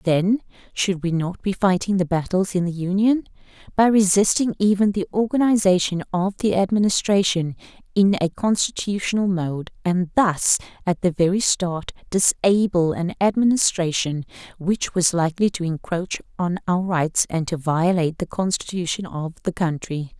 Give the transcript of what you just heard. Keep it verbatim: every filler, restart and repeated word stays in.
Then, should we not be fighting the battles in the Union? By resisting even the organization of the administration in a constitutional mode, and thus, at the very start, disable an administration which was likely to encroach on our rights and to violate the constitution of the country.